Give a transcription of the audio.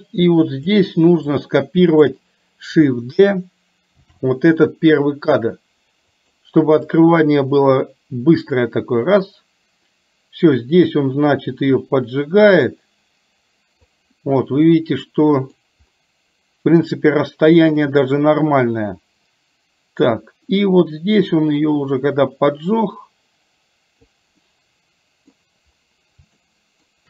И вот здесь нужно скопировать Shift-D, вот этот первый кадр, чтобы открывание было быстрое такое, раз. Все, здесь он, значит, ее поджигает. Вот, вы видите, что, в принципе, расстояние даже нормальное. Так, и вот здесь он ее уже когда поджег,